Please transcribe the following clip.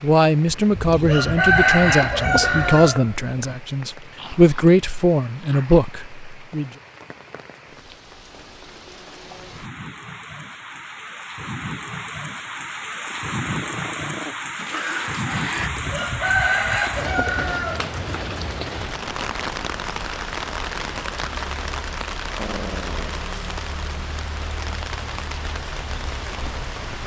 Why, Mr. Micawber has entered the transactions, he calls them transactions, with great form in a book.